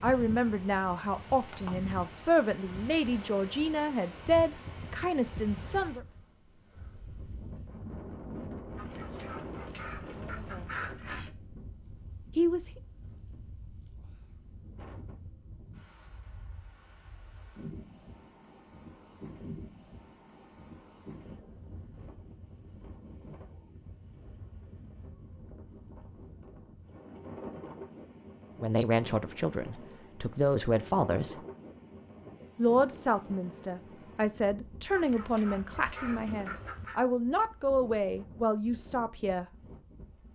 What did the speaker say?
I remembered now how often and how fervently Lady Georgina had said, "Kynaston's sons are..." He was here. When they ran short of children, took those who had fathers. "Lord Southminster," I said, turning upon him and clasping my hands, "I will not go away while you stop here."